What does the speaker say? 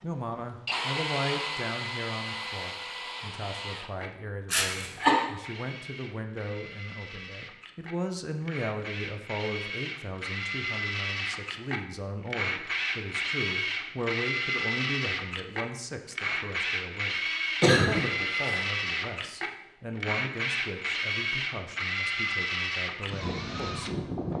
No, Mama. Never lie down here on the floor, Natasha replied irritably, and she went to the window and opened it. It was, in reality, a fall of 8,296 leagues on an orb, it is true, where weight could only be reckoned at 1/6 of terrestrial weight. A formidable fall, nevertheless, and one against which every precaution must be taken without delay. Of course, the